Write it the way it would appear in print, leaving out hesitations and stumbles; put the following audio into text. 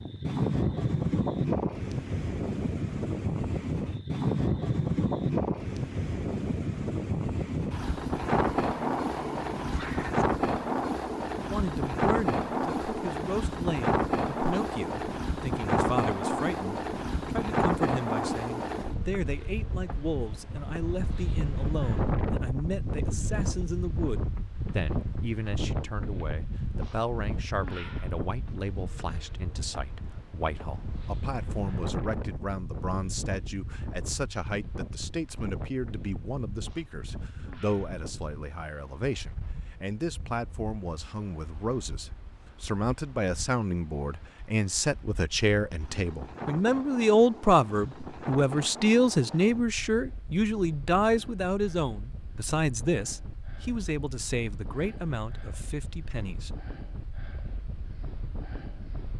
Wanted to burn it to cook his roast lamb, but Pinocchio, thinking his father was frightened, tried to comfort him by saying, "There they ate like wolves, and I left the inn alone, and I met the assassins in the wood." Then, even as she turned away, the bell rang sharply and a white label flashed into sight. Whitehall. A platform was erected round the bronze statue at such a height that the statesman appeared to be one of the speakers, though at a slightly higher elevation. And this platform was hung with roses, surmounted by a sounding board, and set with a chair and table. Remember the old proverb, whoever steals his neighbor's shirt usually dies without his own. Besides this, he was able to save the great amount of 50 pennies.